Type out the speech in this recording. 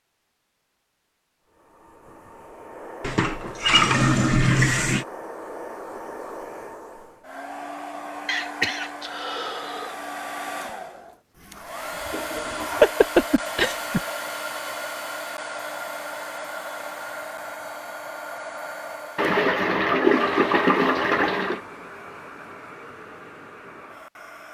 (no speech)